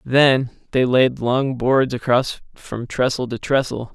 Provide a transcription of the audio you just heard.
Then they laid long boards across from trestle to trestle,